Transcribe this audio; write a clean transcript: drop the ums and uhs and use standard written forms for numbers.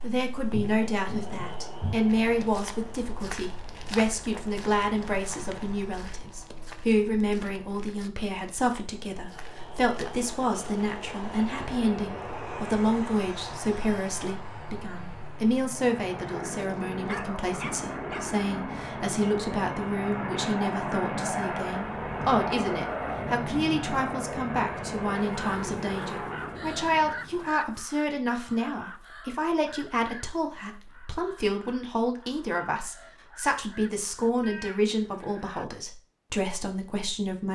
There could be no doubt of that, and Mary was, with difficulty, rescued from the glad embraces of her new relatives, who, remembering all the young pair had suffered together, felt that this was the natural and happy ending of the long voyage so perilously begun. Emile surveyed the little ceremony with complacency, saying, as he looked about the room which he never thought to see again, "Odd, isn't it, how clearly trifles come back to one in times of danger? My child, you are absurd enough now. If I let you add a tall hat, Plumfield wouldn't hold either of us. Such would be the scorn and derision of all beholders." Dressed on the question of